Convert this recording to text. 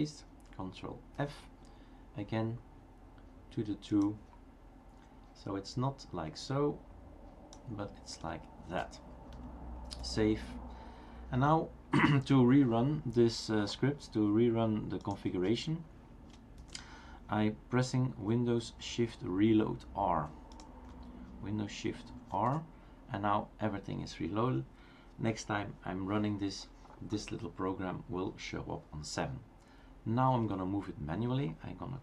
Control F again to the 2. So it's not like so, but it's like that. Save. And now to rerun this script, to rerun the configuration, I'm pressing Windows Shift Reload R. Windows Shift R, and now everything is reloaded. Next time I'm running this little program will show up on 7. Now I'm gonna move it manually. I'm gonna